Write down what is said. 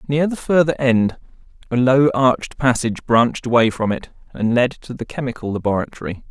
Near the further end, a low arched passage branched away from it and led to the chemical laboratory.